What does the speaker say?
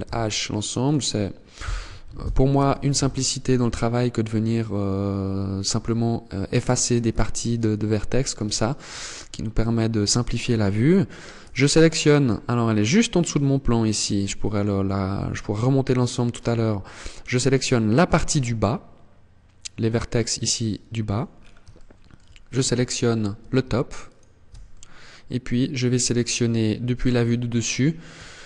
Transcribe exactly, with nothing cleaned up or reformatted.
H l'ensemble, c'est pour moi une simplicité dans le travail que de venir euh, simplement euh, effacer des parties de, de vertex comme ça, qui nous permet de simplifier la vue. Je sélectionne, alors elle est juste en dessous de mon plan ici, je pourrais, le, la, je pourrais remonter l'ensemble tout à l'heure. Je sélectionne la partie du bas, les vertex ici du bas. Je sélectionne le top. Et puis je vais sélectionner depuis la vue de dessus